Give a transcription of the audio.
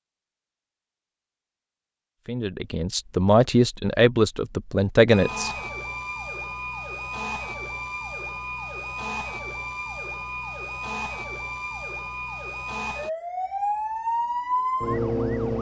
defended against the mightiest and ablest of the Plantagenets.